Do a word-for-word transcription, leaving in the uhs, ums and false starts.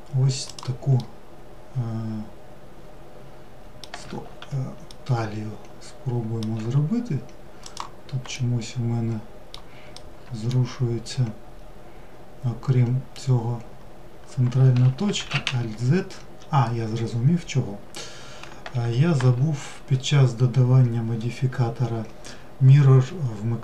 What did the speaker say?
ось таку е, стоп, е, талію спробуємо зробити. Тут чомусь у мене зрушується, окрім цього, центральна точка, Alt-Z. А, я зрозумів чого. Я забув під час додавання модифікатора Mirror вмикати